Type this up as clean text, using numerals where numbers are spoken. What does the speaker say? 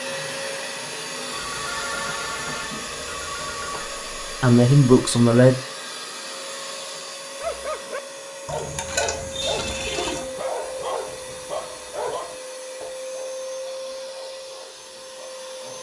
And the hymn book's on the lid.